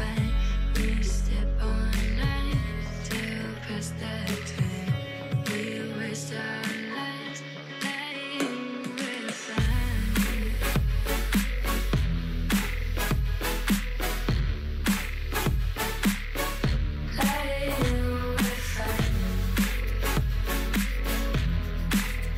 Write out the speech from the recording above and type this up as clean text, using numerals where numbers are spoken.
(no speech)